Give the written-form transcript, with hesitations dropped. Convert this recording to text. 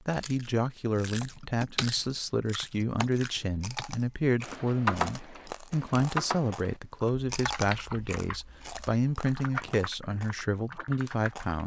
That he jocularly tapped Mrs. Sliderskew under the chin, and appeared, for the moment, inclined to celebrate the close of his bachelor days by imprinting a kiss on her shrivelled £25